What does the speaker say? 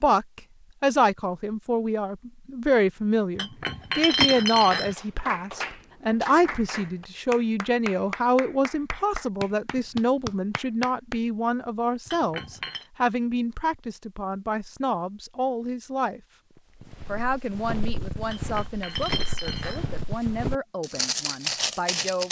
Buck, as I call him, for we are very familiar, gave me a nod as he passed, and I proceeded to show Eugenio how it was impossible that this nobleman should not be one of ourselves, having been practised upon by snobs all his life. For how can one meet with oneself in a book, Sir Philip, if one never opens one? By Jove,